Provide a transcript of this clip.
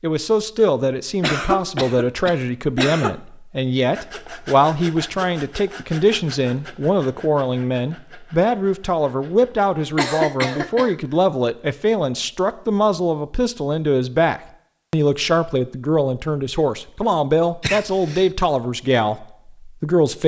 It was so still that it seemed impossible that a tragedy could be imminent. And yet, while he was trying to take the conditions in, one of the quarreling men, Bad Rufe Tolliver, whipped out his revolver, and before he could level it, a Phelan struck the muzzle of a pistol into his back. He looked sharply at the girl and turned his horse. "Come on, Bill. That's old Dave Tolliver's gal." The girl's face